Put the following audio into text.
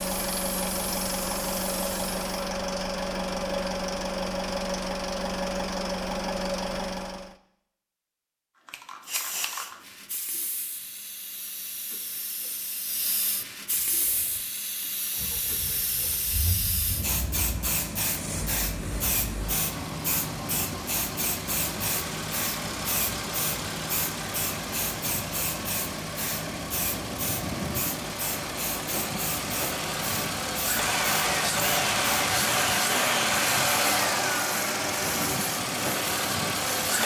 (no speech)